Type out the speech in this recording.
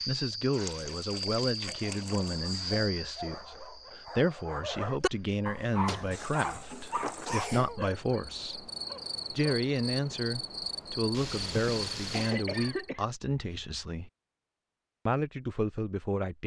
Mrs. Gilroy was a well-educated woman and very astute. Therefore, she hoped to gain her ends by craft, if not by force. Jerry, in answer to a look of Barrows, began to weep ostentatiously. Formality to fulfill before I